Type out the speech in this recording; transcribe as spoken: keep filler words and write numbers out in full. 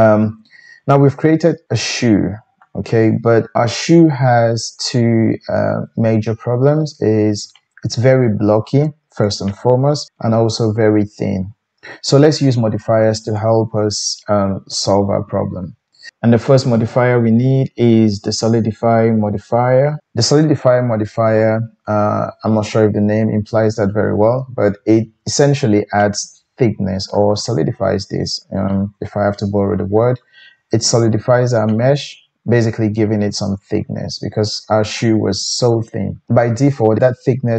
Um, now we've created a shoe, okay, but our shoe has two uh, major problems. Is it's very blocky, first and foremost, and also very thin. So let's use modifiers to help us um, solve our problem. And the first modifier we need is the solidify modifier. The solidify modifier, uh, I'm not sure if the name implies that very well, but it essentially adds thickness or solidifies this. Um, if I have to borrow the word, it solidifies our mesh, basically giving it some thickness because our shoe was so thin. By default, that thickness